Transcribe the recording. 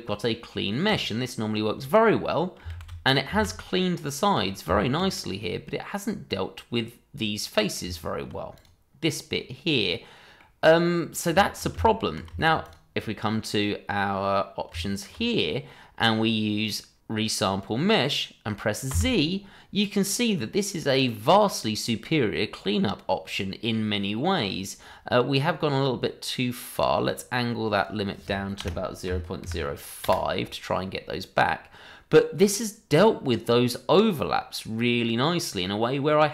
got a clean mesh, and this normally works very well, and it has cleaned the sides very nicely here, but it hasn't dealt with these faces very well. This bit here. So that's a problem. Now, if we come to our options here, and we use Resample Mesh and press Z, you can see that this is a vastly superior cleanup option in many ways. We have gone a little bit too far. Let's angle that limit down to about 0.05 to try and get those back. But this has dealt with those overlaps really nicely in a way where I